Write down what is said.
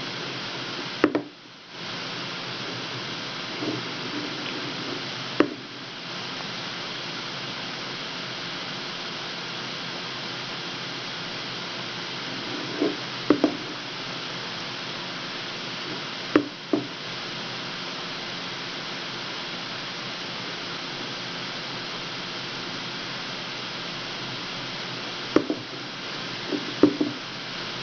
(no speech)